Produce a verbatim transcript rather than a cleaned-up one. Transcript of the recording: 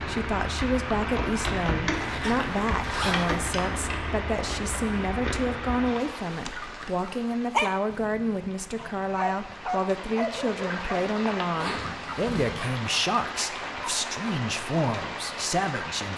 She thought she was back at East Lynne. Not back, in one sense, but that she seemed never to have gone away from it, walking in the flower garden with Mister Carlyle while the three children played on the lawn. Then there came sharks of strange forms, savage and